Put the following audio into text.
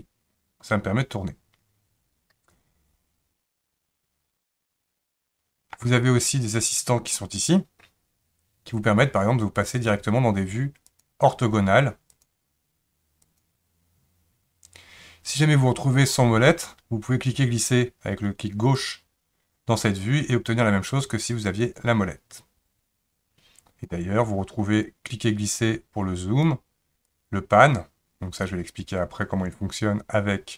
Ça me permet de tourner. Vous avez aussi des assistants qui sont ici, qui vous permettent par exemple de vous passer directement dans des vues orthogonales. Si jamais vous vous retrouvez sans molette, vous pouvez cliquer glisser avec le clic gauche dans cette vue et obtenir la même chose que si vous aviez la molette. Et d'ailleurs, vous retrouvez cliquer glisser pour le zoom, le pan, donc ça je vais l'expliquer après comment il fonctionne avec